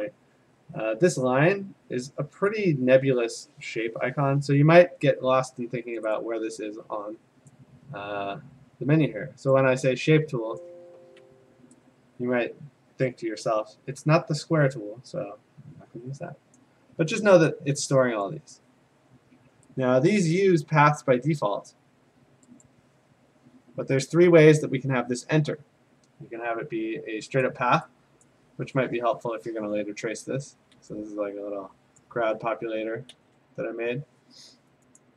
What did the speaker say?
This line is a pretty nebulous shape icon, so you might get lost in thinking about where this is on the menu here. So when I say shape tool, you might think to yourself, it's not the square tool, so I'm not going to use that. But just know that it's storing all these. Now these use paths by default, but there's 3 ways that we can have this enter. You can have it be a straight up path, which might be helpful if you're going to later trace this. So this is like a little crowd populator that I made.